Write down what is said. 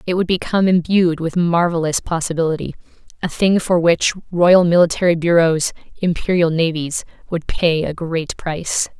it would become imbued with marvelous possibility, a thing for which royal military bureaus, imperial navies, would pay a great price.